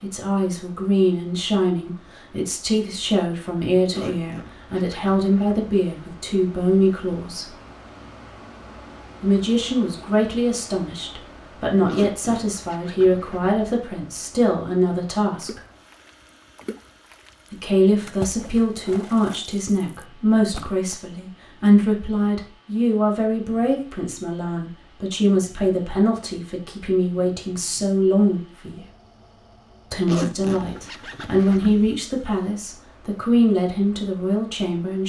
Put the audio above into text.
Its eyes were green and shining, its teeth showed from ear to ear, and it held him by the beard with 2 bony claws. The magician was greatly astonished, but not yet satisfied. He required of the prince still another task. The caliph, thus appealed to, arched his neck most gracefully, and replied, "You are very brave, Prince Milan, but you must pay the penalty for keeping me waiting so long for you." With delight, and when he reached the palace, the queen led him to the royal chamber and